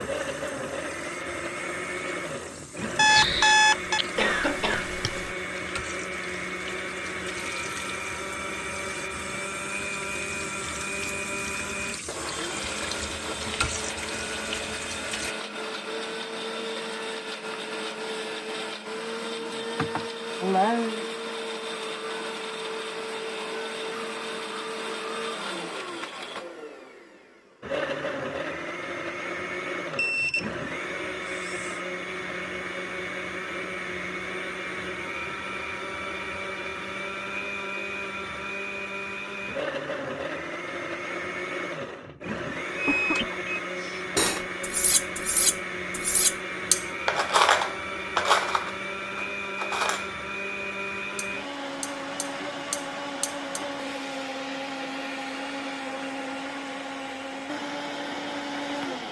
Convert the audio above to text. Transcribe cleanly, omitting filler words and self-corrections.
Hello.